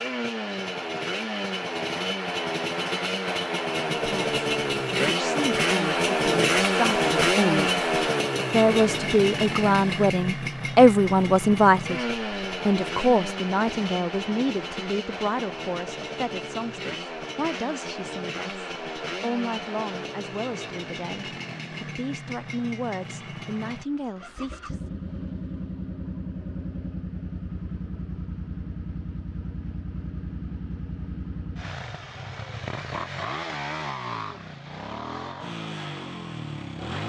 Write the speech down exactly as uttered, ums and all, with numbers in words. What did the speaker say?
There was to be a grand wedding. Everyone was invited. And of course the nightingale was needed to lead the bridal chorus of feathered songsters. Why does she sing this? All night long, as well as through the day. At these threatening words, the nightingale ceased to sing.